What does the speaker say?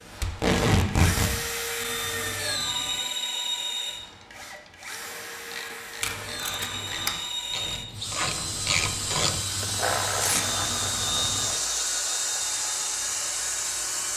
(no speech)